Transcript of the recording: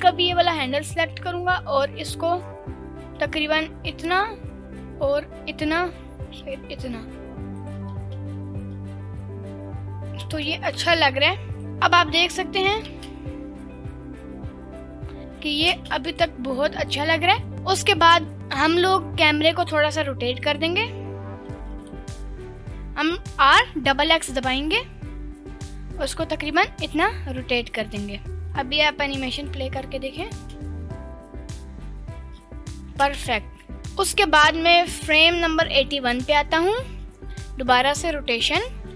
कभी ये वाला हैंडल सेलेक्ट करूँगा और इसको तकरीबन इतना और इतना फिर इतना, तो ये अच्छा लग रहा है। अब आप देख सकते हैं कि ये अभी तक बहुत अच्छा लग रहा है। उसके बाद हम लोग कैमरे को थोड़ा सा रोटेट कर देंगे, हम R+X दबाएंगे, उसको तकरीबन इतना रोटेट कर देंगे। अभी आप एनिमेशन प्ले करके देखें, परफेक्ट। उसके बाद मैं फ्रेम नंबर 81 पे आता हूँ, दोबारा से रोटेशन